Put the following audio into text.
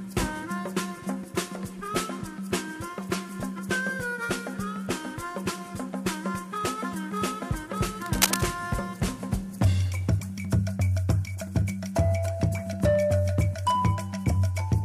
(no speech)